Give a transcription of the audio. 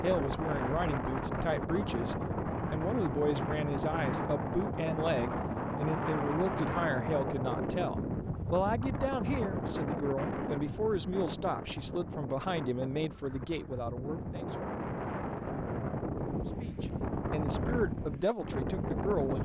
Hale was wearing riding boots and tight breeches, and one of the boys ran his eyes up boot and leg, and if they were lifted higher Hale could not tell. "Well, I get down here," said the girl, and before his mule stopped she slid from behind him and made for the gate without a word of thanks or speech. And the spirit of deviltry took the girl when